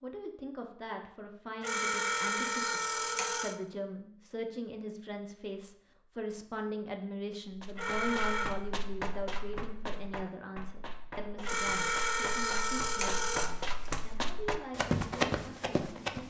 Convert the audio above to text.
What do you think of that for a fine bit of antithesis? Said the German, searching in his friend's face for responding admiration, but going on volubly without waiting for any other answer, said Mr. Brandon, taking a seat near the fire. And how do you like the English country, Imogen?